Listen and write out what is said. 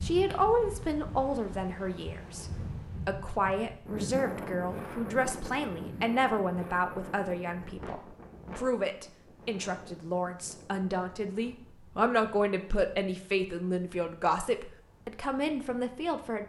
She had always been older than her years, a quiet, reserved girl who dressed plainly and never went about with other young people. "Prove it," interrupted Lawrence undauntedly. "I'm not going to put any faith in Lynnfield gossip." Had come in from the field for a